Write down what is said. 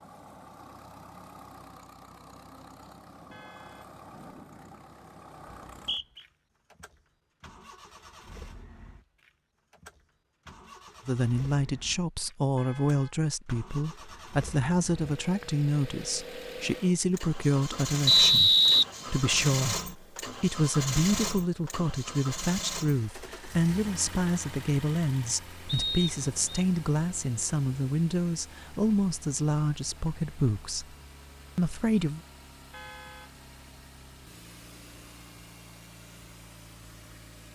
Other than in lighted shops or of well-dressed people, at the hazard of attracting notice, she easily procured a direction. To be sure, it was a beautiful little cottage with a thatched roof and little spires at the gable ends, and pieces of stained glass in some of the windows almost as large as pocket books. I'm afraid of...